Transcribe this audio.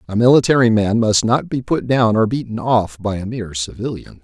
A military man must not be put down or beaten off by a mere civilian.